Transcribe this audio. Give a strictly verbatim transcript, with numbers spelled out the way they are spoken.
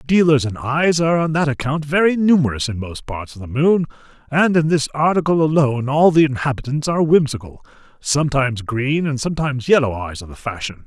Dealers in eyes are on that account very numerous in most parts of the moon, and in this article alone all the inhabitants are whimsical. Sometimes green and sometimes yellow eyes are the fashion.